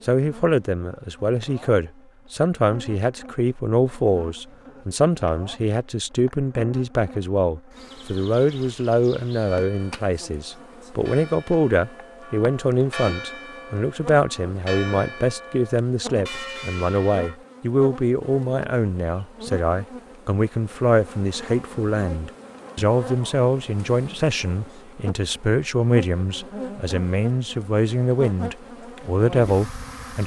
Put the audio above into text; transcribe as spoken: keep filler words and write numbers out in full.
so he followed them as well as he could. Sometimes he had to creep on all fours, and sometimes he had to stoop and bend his back as well, for the road was low and narrow in places. But when it got broader, he went on in front, and looked about him how he might best give them the slip and run away. "You will be all my own now," said I, "and we can fly from this hateful land." Resolved themselves in joint session into spiritual mediums as a means of raising the wind, or the devil,